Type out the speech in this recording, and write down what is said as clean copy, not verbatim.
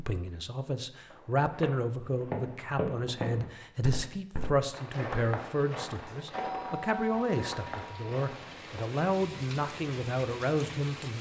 in his office, wrapped in an overcoat, with a cap on his head, and his feet thrust into a pair of furred slippers, a cabriolet stopped at the door, and a loud knocking without aroused him from